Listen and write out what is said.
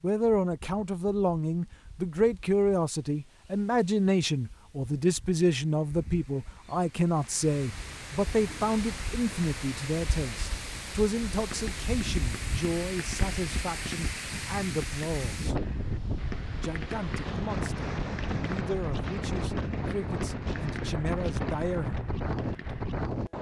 whether on account of the longing, the great curiosity, imagination, or the disposition of the people, I cannot say, but they found it infinitely to their taste. 'Twas intoxication, joy, satisfaction, and applause. Gigantic monster, leader of witches, crickets, and chimeras dire.